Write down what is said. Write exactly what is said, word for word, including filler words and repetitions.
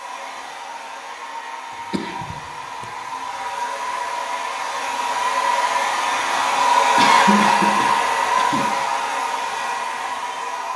(no speech)